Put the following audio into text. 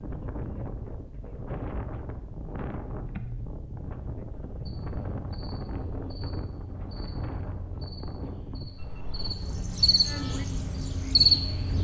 (no speech)